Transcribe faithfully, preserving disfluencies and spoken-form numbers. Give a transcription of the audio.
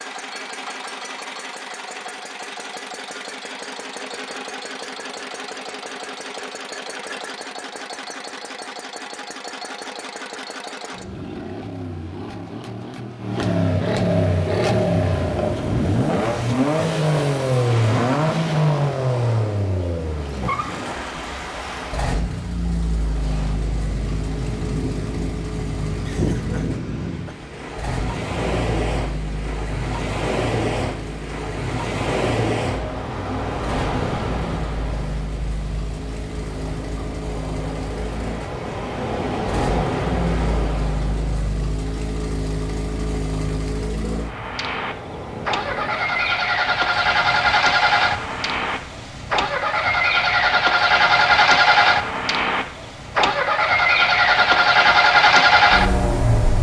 (no speech)